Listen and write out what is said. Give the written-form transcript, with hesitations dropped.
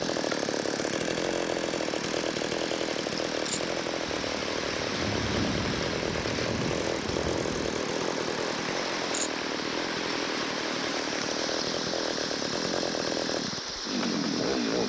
(no speech)